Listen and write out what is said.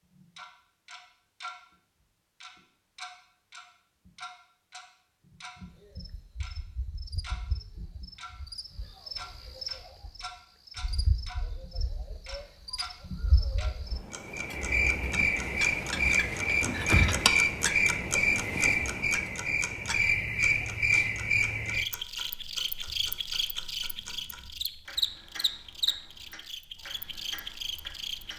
(no speech)